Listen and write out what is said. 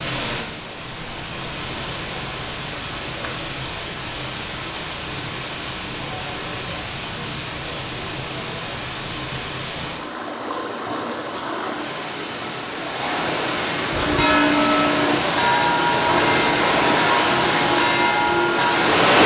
(no speech)